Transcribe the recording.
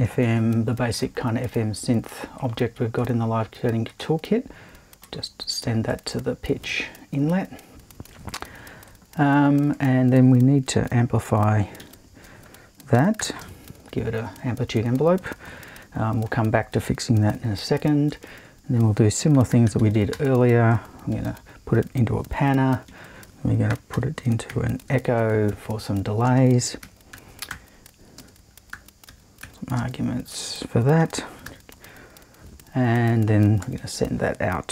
FM, the basic kind of FM synth object we've got in the Live Tuning Toolkit. Just send that to the pitch inlet. And then we need to amplify that, give it an amplitude envelope. We'll come back to fixing that in a second. And then we'll do similar things that we did earlier. I'm going to put it into a panner. We're going to put it into an echo for some delays. Some arguments for that. And then we're going to send that out